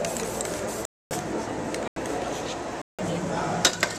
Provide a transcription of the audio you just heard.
(no speech)